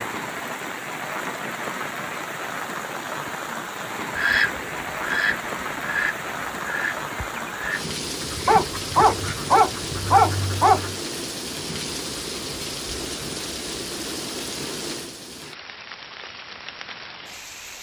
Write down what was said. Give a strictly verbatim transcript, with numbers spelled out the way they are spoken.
(no speech)